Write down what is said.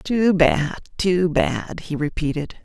Too bad, he repeated.